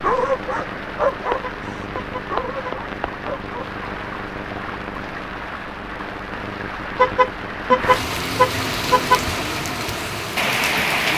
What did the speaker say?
(no speech)